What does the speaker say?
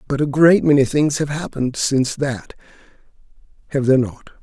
But a great many things have happened since that, have there not?